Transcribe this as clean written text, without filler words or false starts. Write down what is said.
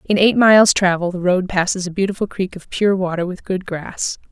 In 8 miles' travel, the road passes a beautiful creek of pure water with good grass.